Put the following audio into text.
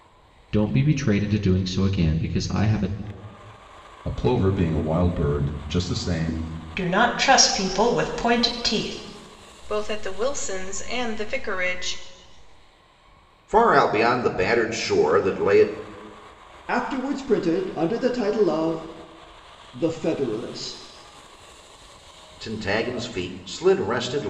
Don't be betrayed into doing so again, because I have a plover being a wild bird, just the same. Do not trust people with pointed teeth. Both at the Wilsons and the vicarage. Far out beyond the battered shore that lay at... Afterwards printed under the title of The Federalist. Tintaggon's feet slid rested